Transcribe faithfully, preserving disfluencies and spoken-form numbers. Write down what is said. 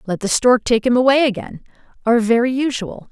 let the stork take him away again, are very usual.